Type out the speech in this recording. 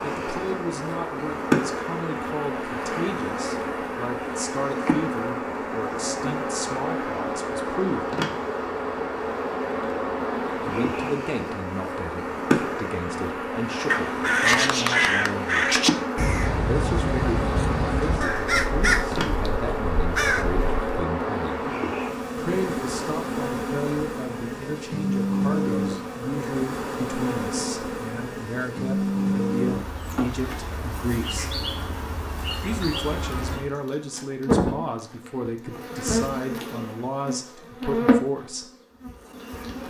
If the plague was not what is commonly called contagious, like scarlet fever or extinct smallpox was proved. He went to the gate and knocked at it, against it, and shook it, crying out loudly. This was recognized by the police who had that morning carried Queen Penny. Trade was stopped by the failure of the interchange of cargoes, usually between America, India, Egypt, and Greece. These reflections made our legislators pause before they could decide on the laws put in force.